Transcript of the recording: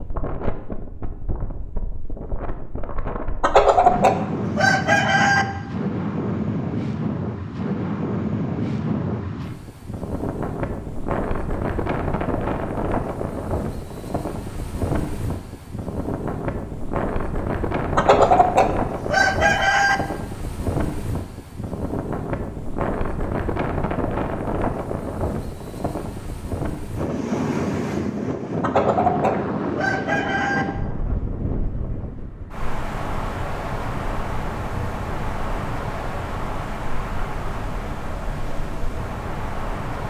(no speech)